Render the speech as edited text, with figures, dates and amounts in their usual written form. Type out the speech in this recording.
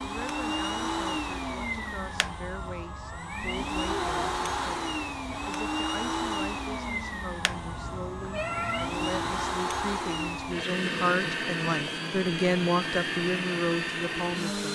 Reverend Allen Crawford walked across the bare waste and cold white grass, as if the icy lifelessness about him were slowly and relentlessly creeping into his own heart and life. Then again walked up the river road to the Palmer place.